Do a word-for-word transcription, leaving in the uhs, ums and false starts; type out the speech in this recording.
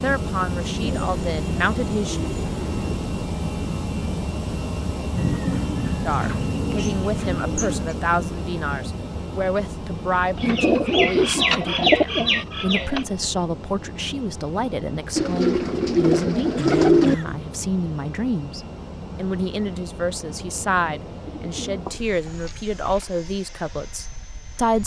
Thereupon Rashid al-Din mounted his guard, taking with him a purse of a thousand dinars, wherewith to bribe the chief of police to defeat him. When the princess saw the portrait, she was delighted and exclaimed, "It is indeed the man I have seen in my dreams." And when he ended his verses, he sighed and shed tears and repeated also these couplets. Sighed